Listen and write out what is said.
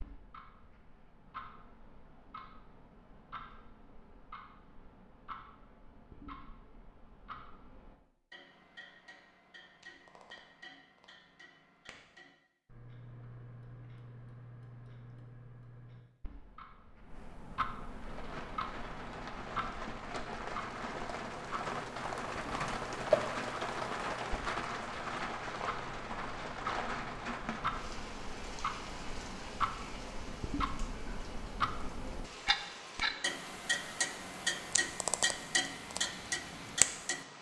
(no speech)